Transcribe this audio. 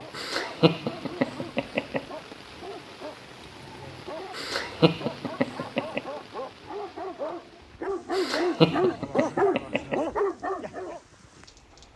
(no speech)